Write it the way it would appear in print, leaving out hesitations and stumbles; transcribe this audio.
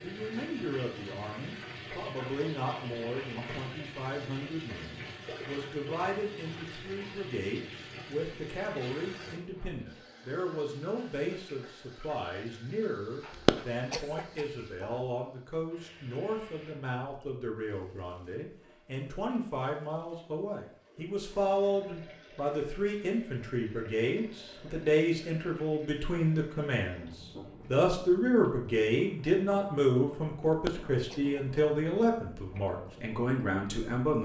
The remainder of the army, probably not more than 2,500 men, was divided into 3 brigades, with the cavalry independent. There was no base of supplies nearer than Point Isabel on the coast north of the mouth of the Rio Grande, and 25 miles away. He was followed by the 3 infantry brigades, with a day's interval between the commands. Thus the rear brigade did not move from Corpus Christi until the 11th of March, and going round to Ambon